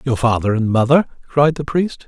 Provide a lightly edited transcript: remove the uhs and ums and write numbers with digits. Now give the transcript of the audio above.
"Your father and mother?" cried the priest.